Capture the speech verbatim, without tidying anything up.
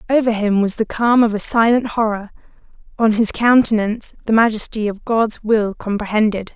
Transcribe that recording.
Over him was the calm of a silent horror, on his countenance the majesty of God's will comprehended.